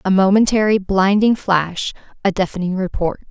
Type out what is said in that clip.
A momentary blinding flash, a deafening report.